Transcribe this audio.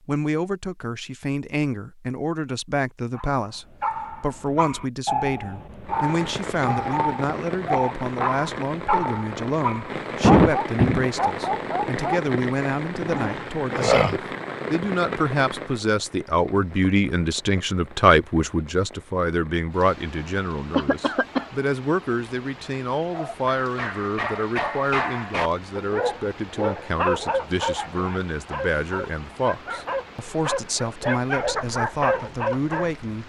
When we overtook her, she feigned anger and ordered us back to the palace. But for once we disobeyed her, and when she found that we would not let her go upon the last long pilgrimage alone, she wept and embraced us, and together we went out into the night toward the south. They do not perhaps possess the outward beauty and distinction of type which would justify their being brought into general notice, but as workers they retain all the fire and verve that are required in dogs that are expected to encounter such vicious vermin as the badger and the fox. Forced itself to my lips as I thought of the rude awakening